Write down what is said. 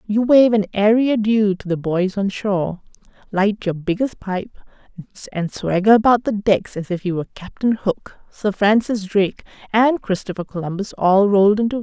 You wave an airy adieu to the boys on shore, light your biggest pipe, and swagger about the decks as if you were Captain Hook, Sir Francis Drake, and Christopher Columbus all rolled into